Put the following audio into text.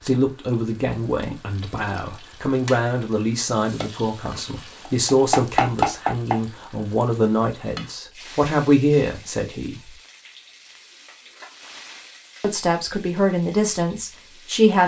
as he looked over the gangway and bow. Coming round on the lee side of the forecastle, he saw some canvas hanging on one of the knight-heads. "What have we here?" said he. Footsteps could be heard in the distance. She had